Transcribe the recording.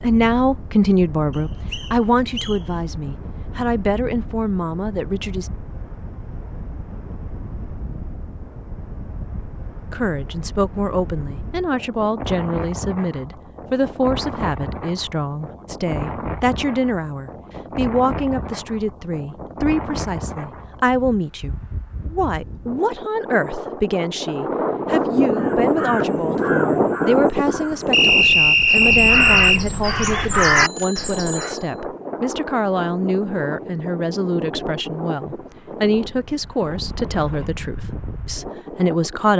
"And now," continued Barbara, "I want you to advise me. Had I better inform Mamma that Richard is..." Courage, and spoke more openly, and Archibald generally submitted, for the force of habit is strong. "Stay. That's your dinner hour. Be walking up the street at 3 precisely. I will meet you." "Why, what on earth," began she, "have you been with Archibald for?" They were passing a spectacle shop, and Madame Vine had halted at the door, one foot on its step. Mr. Carlyle knew her and her resolute expression well, and he took his course to tell her the truth. And it was caught